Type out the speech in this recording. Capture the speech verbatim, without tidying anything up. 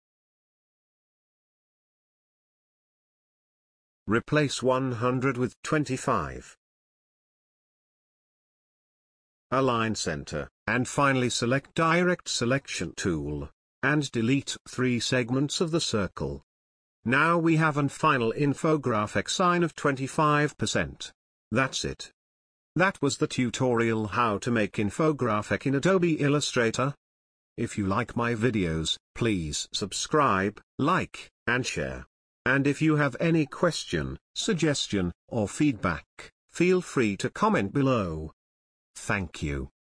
Replace one hundred with twenty-five. Align center, and finally select Direct Selection tool, and delete three segments of the circle. Now we have an final infographic sign of twenty-five percent. That's it. That was the tutorial how to make infographic in Adobe Illustrator. If you like my videos, please subscribe, like, and share. And if you have any question, suggestion, or feedback, feel free to comment below. Thank you.